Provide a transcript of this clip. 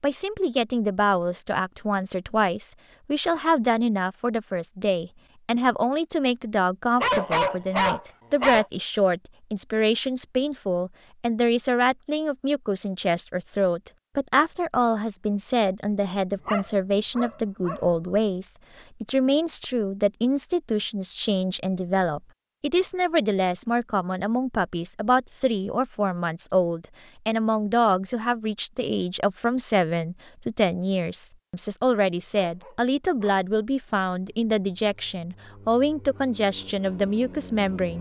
By simply getting the bowels to act once or twice, we shall have done enough for the first day, and have only to make the dog comfortable for the night. The breath is short, inspirations painful, and there is a rattling of mucus in chest or throat. But after all has been said on the head of conservation of the good old ways, it remains true that institutions change and develop. It is nevertheless more common among puppies about 3 or 4 months old, and among dogs who have reached the age of from 7 to 10 years. As already said, a little blood will be found in the dejection owing to congestion of the mucous membrane